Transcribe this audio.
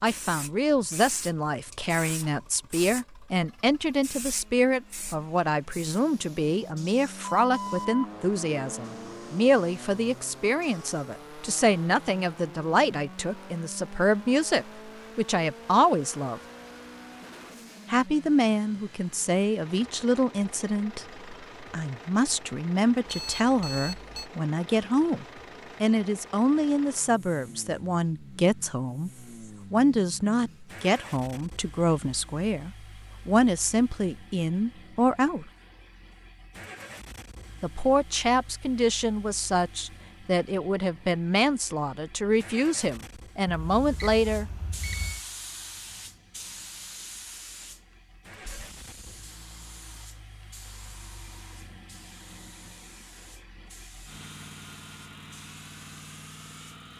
I found real zest in life carrying that spear, and entered into the spirit of what I presumed to be a mere frolic with enthusiasm, merely for the experience of it, to say nothing of the delight I took in the superb music, which I have always loved. Happy the man who can say of each little incident, "I must remember to tell her when I get home." And it is only in the suburbs that one gets home. One does not get home to Grosvenor Square. One is simply in or out. The poor chap's condition was such that it would have been manslaughter to refuse him, and a moment later,